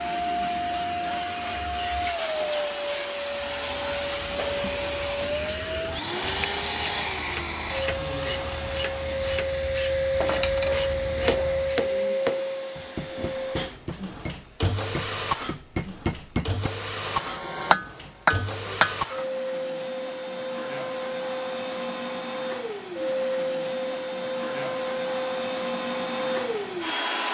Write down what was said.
(no speech)